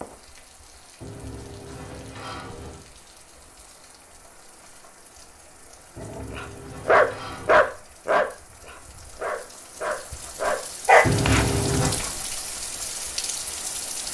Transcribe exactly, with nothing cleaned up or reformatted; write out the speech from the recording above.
(no speech)